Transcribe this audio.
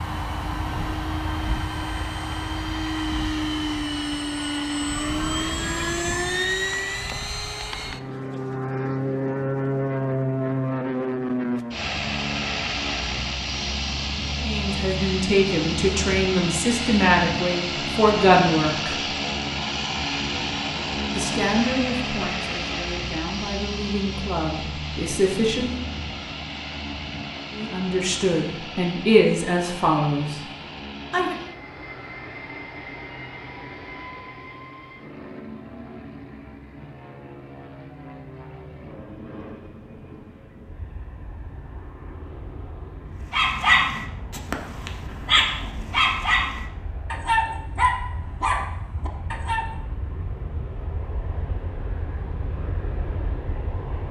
Has been taken to train them systematically for gun work. The standard of points as laid down by the leading club is sufficiently understood and is as follows.